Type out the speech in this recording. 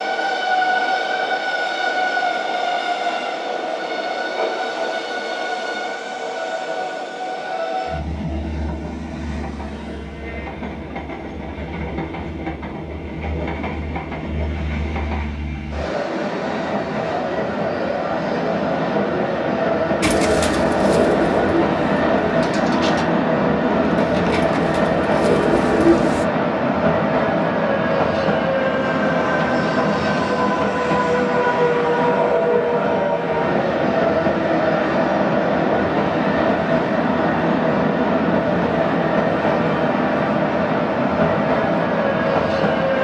(no speech)